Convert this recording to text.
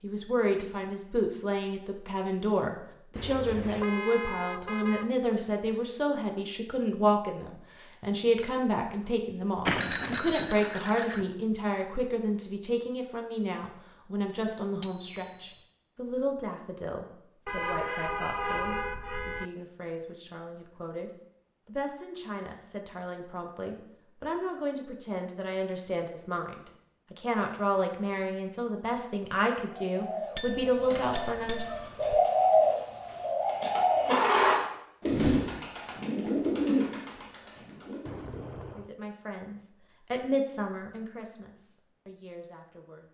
He was worried to find his boots lying at the cabin door. The children playing in the woodpile told him that Mither said they were so heavy she couldn't walk in them, and she had come back and taken them off. "You couldn't break the heart of me entire quicker than to be taking it from me now, when I'm just on the home stretch." "The little daffodil," said Whiteside thoughtfully, repeating the phrase which Tarling had quoted. "The best in China," said Tarling promptly, "but I'm not going to pretend that I understand his mind. I cannot draw like Mary, and so the best thing I could do would be to look out for another..." "Visit my friends at midsummer and Christmas," for years afterward.